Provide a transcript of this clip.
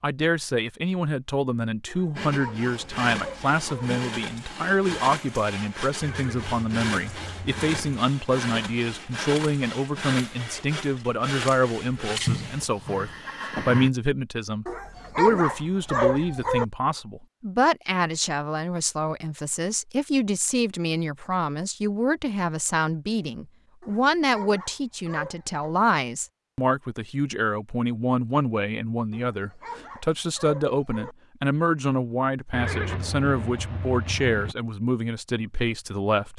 I dare say if anyone had told them that in 200 years' time a class of men would be entirely occupied in impressing things upon the memory, effacing unpleasant ideas, controlling and overcoming instinctive but undesirable impulses, and so forth, by means of hypnotism, they would have refused to believe the thing possible. But, added Chauvelin with slow emphasis, if you deceived me in your promise, you were to have a sound beating, one that would teach you not to tell lies. Marked with a huge arrow pointing one way and one the other, touched the stud to open it, and emerged on a wide passage, the center of which bore chairs and was moving at a steady pace to the left.